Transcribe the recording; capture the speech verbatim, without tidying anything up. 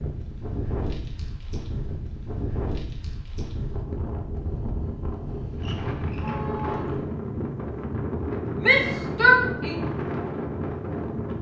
Mister Pink!